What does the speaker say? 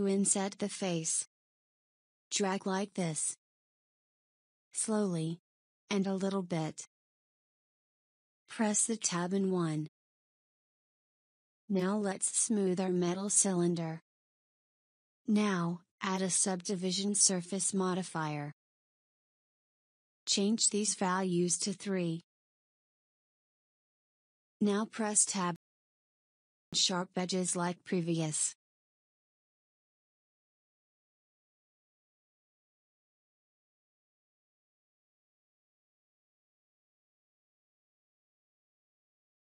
Inset the face. Drag like this. Slowly. And a little bit. Press the tab in 1. Now let's smooth our metal cylinder. Now, add a subdivision surface modifier. Change these values to 3. Now press tab. Sharp edges like previous.